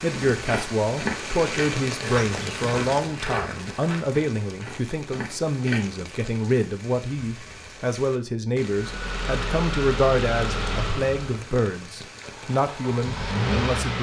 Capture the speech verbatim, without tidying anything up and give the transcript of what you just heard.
Edgar Caswell tortured his brain for a long time, unavailingly, to think of some means of getting rid of what he, as well as his neighbors, had come to regard as a plague of birds, not human unless it